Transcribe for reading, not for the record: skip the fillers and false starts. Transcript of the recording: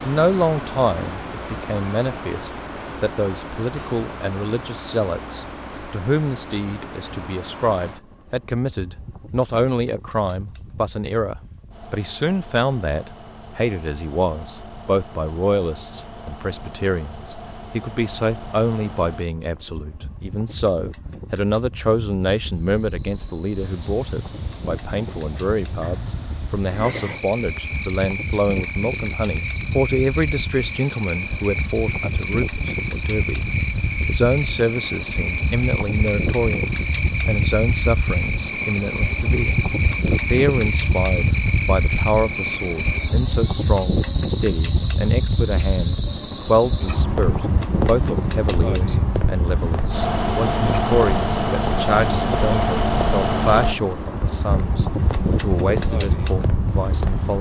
In no long time it became manifest that those political and religious zealots to whom this deed is to be ascribed had committed not only a crime but an error. But he soon found that, hated as he was, both by royalists and Presbyterians, he could be safe only by being absolute. Even so, had another chosen nation murmured against the leader who brought it, by painful and dreary paths, from the house of bondage to the land flowing with milk and honey, or to every distressed gentleman who had fought unto Rupert or Derby, his own services seemed eminently meritorious, and his own sufferings eminently severe. They were inspired by the power of the sword, in so strong, steady, and expert a hand, quelled in spirit, both of cavaliers and levellers. It was notorious that the charges of Dunkirk fell far short of the sums which were wasted at court, vice and folly.